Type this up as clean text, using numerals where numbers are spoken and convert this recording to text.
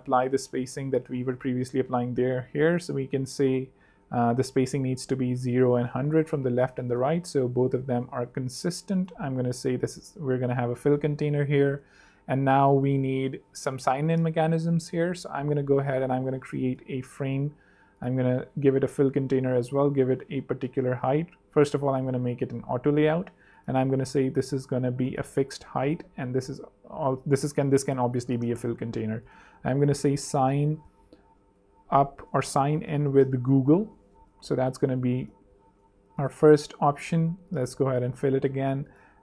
apply the spacing that we were previously applying here. So we can say the spacing needs to be 0 and 100 from the left and the right, so both of them are consistent. I'm going to say we're going to have a fill container here, and now we need some sign-in mechanisms here. So I'm going to go ahead and I'm going to create a frame. I'm going to give it a fill container as well, give it a particular height. First of all, I'm going to make it an auto layout, and I'm going to say this is going to be a fixed height, and this can obviously be a fill container. I'm going to say sign up or sign in with Google. So that's going to be our first option. Let's go ahead and fill it again.